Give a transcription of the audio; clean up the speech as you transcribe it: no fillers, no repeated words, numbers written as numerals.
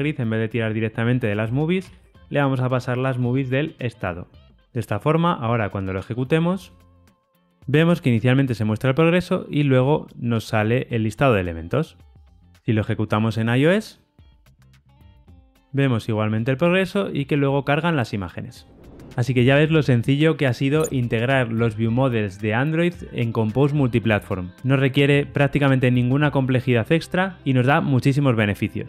grid, en vez de tirar directamente de las movies, le vamos a pasar las movies del estado. De esta forma, ahora cuando lo ejecutemos, vemos que inicialmente se muestra el progreso y luego nos sale el listado de elementos. Si lo ejecutamos en iOS, vemos igualmente el progreso y que luego cargan las imágenes. Así que ya ves lo sencillo que ha sido integrar los ViewModels de Android en Compose Multiplatform. No requiere prácticamente ninguna complejidad extra y nos da muchísimos beneficios.